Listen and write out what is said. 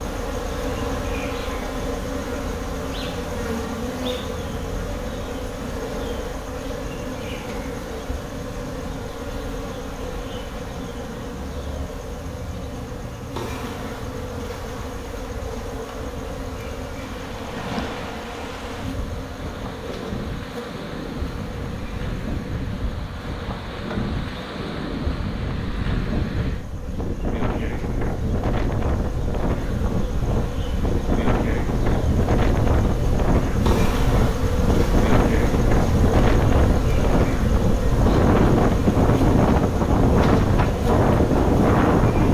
(no speech)